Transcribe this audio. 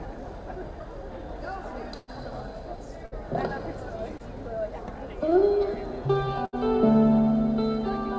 (no speech)